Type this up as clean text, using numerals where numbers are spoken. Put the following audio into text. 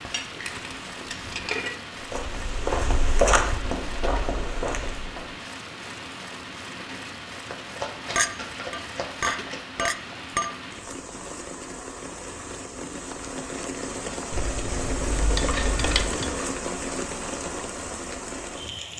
(no speech)